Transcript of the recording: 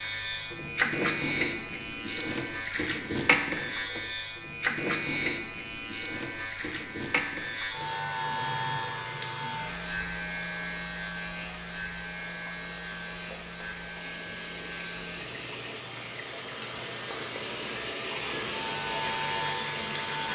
(no speech)